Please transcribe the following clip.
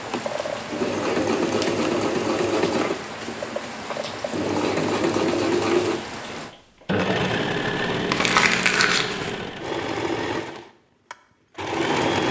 (no speech)